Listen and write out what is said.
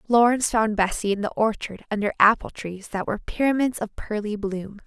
Lawrence found Bessie in the orchard under apple trees that were pyramids of pearly bloom.